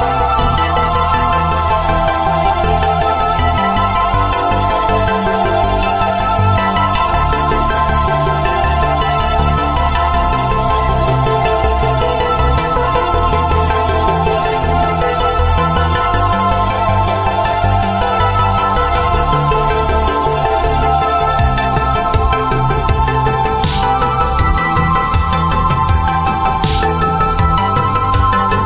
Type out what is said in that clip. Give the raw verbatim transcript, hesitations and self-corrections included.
(no speech)